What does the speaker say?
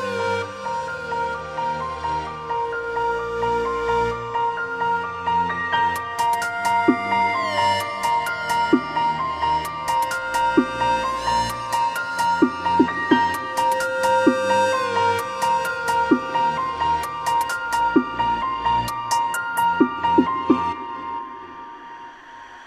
(no speech)